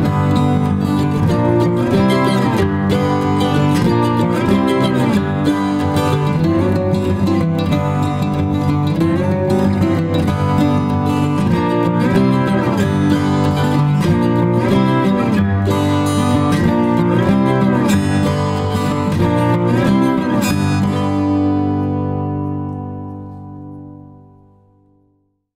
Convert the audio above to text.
(no speech)